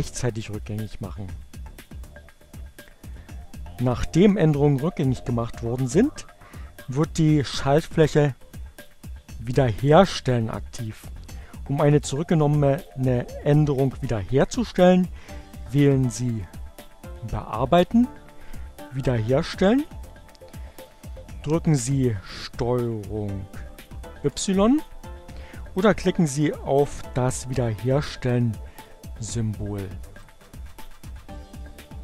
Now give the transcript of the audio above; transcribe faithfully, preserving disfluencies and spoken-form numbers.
rechtzeitig rückgängig machen. Nachdem Änderungen rückgängig gemacht worden sind, wird die Schaltfläche Wiederherstellen aktiv. Um eine zurückgenommene Änderung wiederherzustellen, wählen Sie Bearbeiten, Wiederherstellen, drücken Sie Steuerung Y oder klicken Sie auf das Wiederherstellen-Symbol.